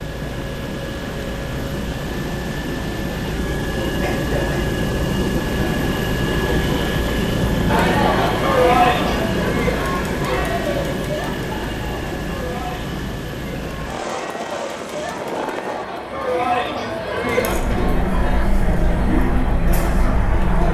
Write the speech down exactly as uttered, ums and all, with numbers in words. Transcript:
(no speech)